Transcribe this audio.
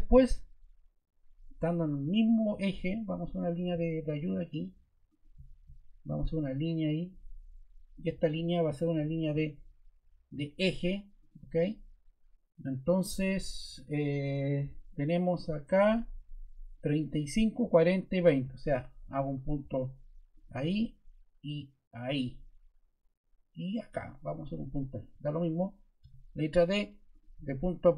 Después, estando en el mismo eje, vamos a hacer una línea de ayuda aquí. Vamos a hacer una línea ahí. Y esta línea va a ser una línea de eje. ¿Ok? Entonces, tenemos acá 35, 40 y 20. O sea, hago un punto ahí y ahí. Y acá, vamos a hacer un punto ahí. Da lo mismo. Letra D, de punto